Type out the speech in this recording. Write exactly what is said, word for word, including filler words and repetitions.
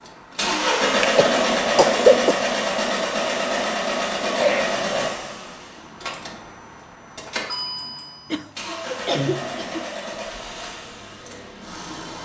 (no speech)